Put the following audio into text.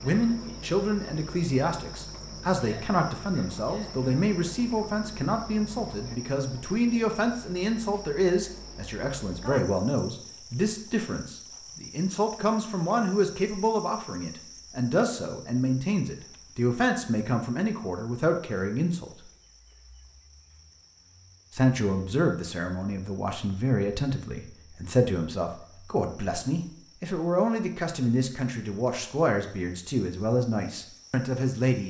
women, children, and ecclesiastics, as they cannot defend themselves, though they may receive offence, cannot be insulted, because between the offence and the insult there is, as your excellence very well knows, this difference. The insult comes from one who is capable of offering it, and does so, and maintains it. The offence may come from any quarter without carrying insult. Sancho observed the ceremony of the washing very attentively, and said to himself, "God bless me! If it were only the custom in this country to wash squires' beards too, as well as knights, of his lady